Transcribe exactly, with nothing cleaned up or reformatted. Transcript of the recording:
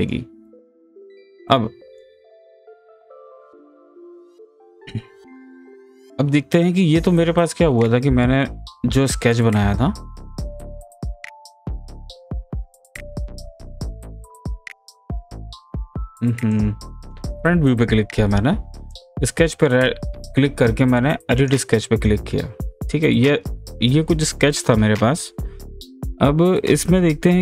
अब अब देखते हैं कि ये तो मेरे पास क्या हुआ था कि मैंने जो स्केच बनाया था फ्रंट व्यू पे क्लिक किया, मैंने स्केच पे क्लिक करके मैंने एडिट स्केच पे क्लिक किया। ठीक है, ये ये कुछ स्केच था मेरे पास। अब इसमें देखते हैं